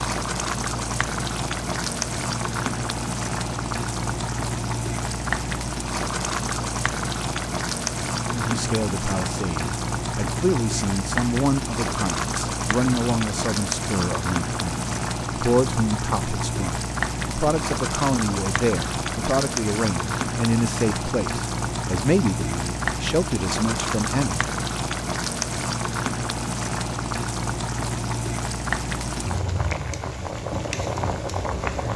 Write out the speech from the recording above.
He scaled the palisade, had clearly seen some one of the primates running along the southern spur of an plain, toward whom Top had sprung. The products of the colony were there, methodically arranged, and in a safe place, as may be believed, sheltered as much from animals.